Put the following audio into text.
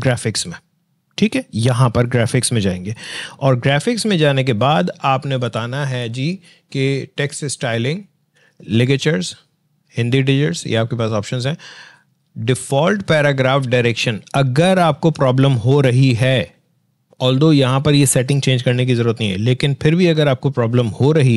Graphics में, ठीक है, यहाँ पर ग्राफिक्स में जाएंगे और ग्राफिक्स में जाने के बाद आपने बताना है जी कि टेक्स्ट स्टाइलिंग, लिगेचर्स, हिंदी डिजिट्स, ये आपके पास ऑप्शंस हैं। डिफ़ॉल्ट पैराग्राफ डायरेक्शन, अगर आपको प्रॉब्लम हो रही है, ऑल्दो यहाँ पर ये सेटिंग चेंज करने की ज़रूरत नहीं है, लेकिन फिर भी अगर आपको प्रॉब्लम हो रही